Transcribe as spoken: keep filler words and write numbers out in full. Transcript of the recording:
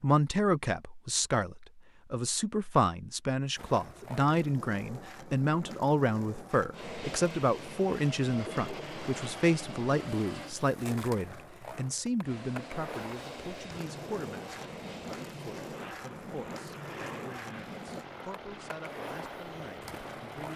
Montero cap was scarlet, of a superfine Spanish cloth, dyed in grain, and mounted all round with fur, except about four inches in the front, which was faced with light blue, slightly embroidered, and seemed to have been the property of the Portuguese quartermaster. But of course, Corporal sat up last for the night,